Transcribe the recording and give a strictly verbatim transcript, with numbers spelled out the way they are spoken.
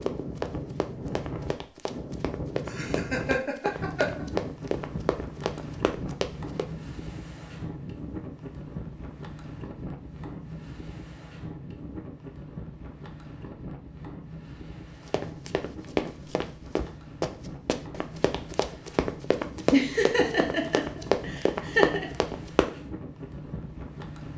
(no speech)